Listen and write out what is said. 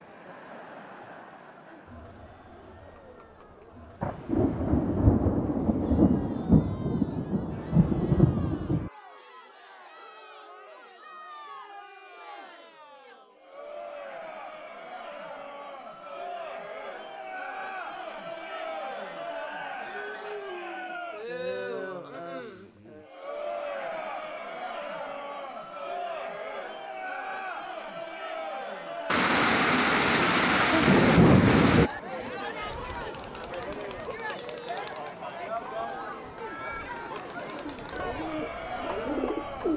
Boo. Mm-mm.